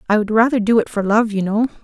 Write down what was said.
I would rather do it for love, you know.